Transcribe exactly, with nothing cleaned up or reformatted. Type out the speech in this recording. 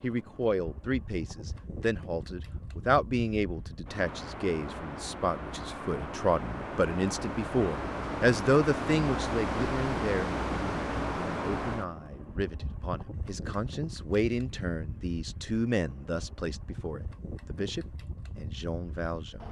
He recoiled three paces, then halted, without being able to detach his gaze from the spot which his foot had trodden but an instant before, as though the thing which lay glittering there, an open eye riveted upon him. His conscience weighed in turn these two men thus placed before him, the bishop and Jean Valjean.